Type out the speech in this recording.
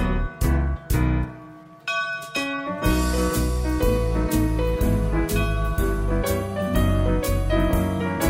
(no speech)